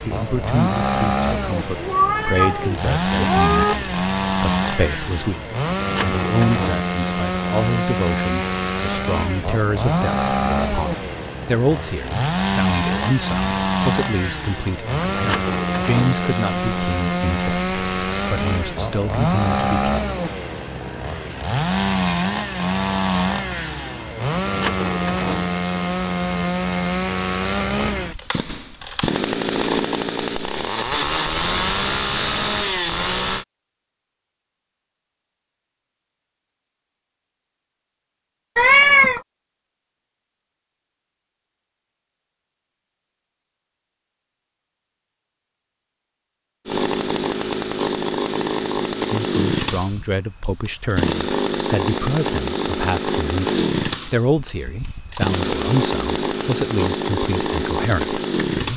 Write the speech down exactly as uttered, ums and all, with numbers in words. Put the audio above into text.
The importuned accused for comfort prayed, confessed, and pleaded, but his faith was weak, and he owned that, in spite of all his devotion, the strong terrors of death were upon him. Their old theory, sound or unsound, was at least complete and coherent. James could not be king in effect, but he must still continue to be king. Strong dread of popish tyranny had deprived him of half his influence. Their old theory, sound or unsound, was at least complete and coherent.